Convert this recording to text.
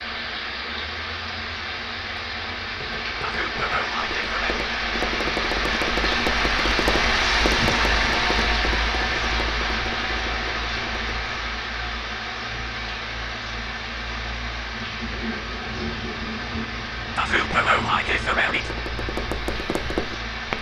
(no speech)